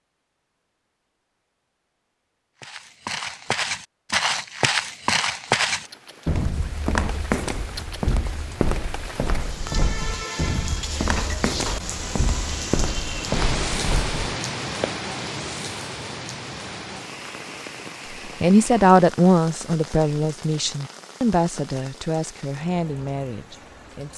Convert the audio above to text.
And he set out at once on the perilous mission. The ambassador to ask her hand in marriage, and